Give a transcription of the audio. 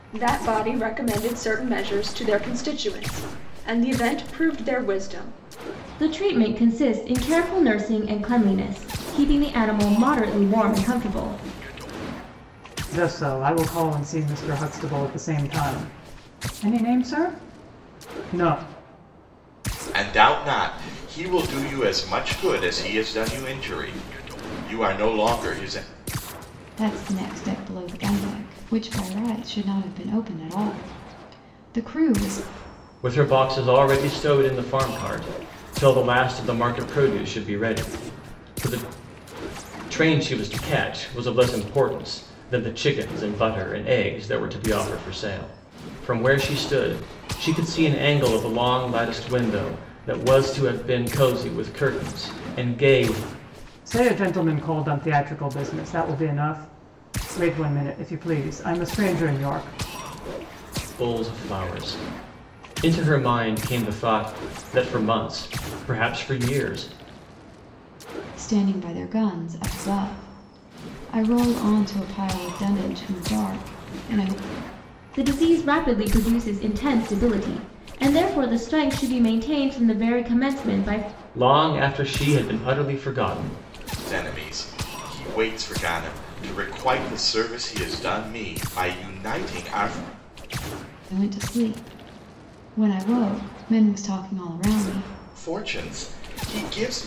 That body recommended certain measures to their constituents, and the event proved their wisdom. The treatment consists in careful nursing and cleanliness, keeping the animal moderately warm and comfortable. Just so. I will call and see Mr. Huxtable at the same time. Any name, sir? No. And doubt not, he will do you as much good as he has done you injury. You are no longer his enemy. That's the next deck below the gun deck, which by rights should not have been opened at all. The crew was... With her boxes already stowed in the farm cart, till the last of the market produce should be ready. For the train she was to catch was of less importance than the chickens and butter and eggs that were to be offered for sale. From where she stood, she could see an angle of the long latticed window that was to have been cozy with curtains and gay with... Say a gentleman called on theatrical business. That will be enough. Wait 1 minute, if you please. I'm a stranger in York. Bowls of flowers. Into her mind came the thought that for months, perhaps for years, standing by their guns up above, I rolled onto a pile of dunnage in the dark, and The disease rapidly produces intense debility, and therefore the strength should be maintained from the very commencement by... Long after she had been utterly forgotten. His enemies, he waits for Ganem to requite the service he has done me by uniting our... I went to sleep. When I woke, Min was talking all around me. Fortunes, he gives